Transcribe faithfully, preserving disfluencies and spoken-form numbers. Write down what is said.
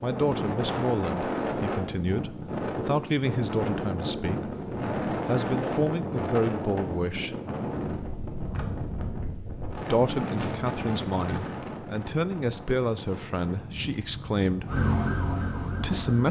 My daughter, Miss Morland," he continued, without leaving his daughter time to speak, "has been forming a very bold wish," darted into Catherine's mind, and turning as pale as her friend, she exclaimed, "'Tis a